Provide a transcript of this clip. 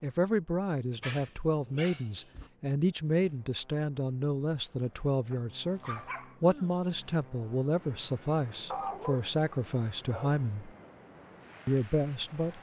If every bride is to have 12 maidens, and each maiden to stand on no less than a 12-yard circle, what modest temple will ever suffice for a sacrifice to Hymen? Your best, but